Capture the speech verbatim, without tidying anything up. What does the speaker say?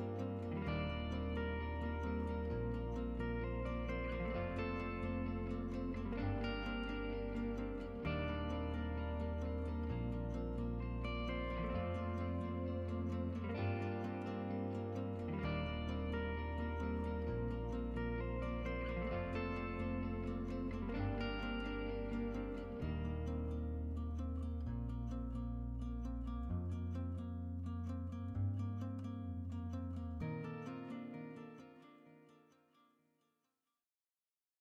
(no speech)